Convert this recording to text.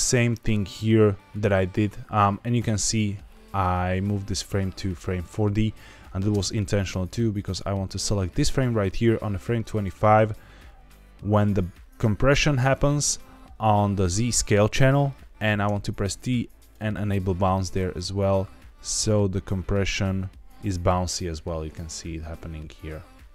Same thing here that I did, and you can see I moved this frame to frame 4D, and it was intentional too, because I want to select this frame right here on the frame 25. When the compression happens on the Z scale channel, and I want to press T and enable bounce there as well, so the compression is bouncy as well. You can see it happening here.